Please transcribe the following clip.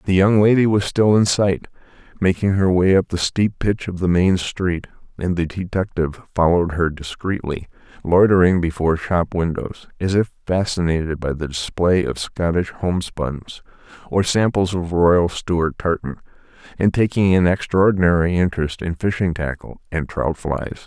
The young lady was still in sight, making her way up the steep pitch of the main street, and the detective followed her discreetly, loitering before shop windows, as if fascinated by the display of Scottish homespuns, or samples of Royal Stewart tartan, and taking an extraordinary interest in fishing tackle and trout flies.